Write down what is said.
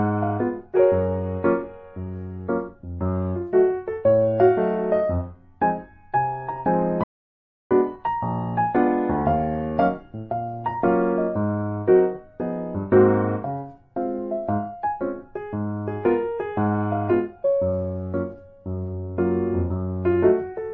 (no speech)